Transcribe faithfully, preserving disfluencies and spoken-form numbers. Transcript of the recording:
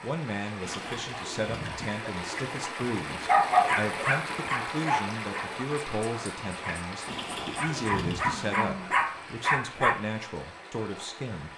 One man was sufficient to set up the tent in the stiffest breeze. I have come to the conclusion that the fewer poles the tent has, the easier it is to set up, which seems quite natural, sort of skin.